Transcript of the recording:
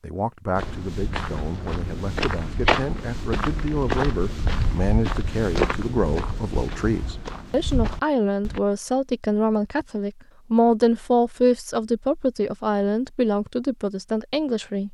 They walked back to the big stone where they had left the basket and, after a good deal of labor, managed to carry it to the grove of low trees. The nation of Ireland were Celtic and Roman Catholic. More than 4/5 of the property of Ireland belonged to the Protestant Englishry.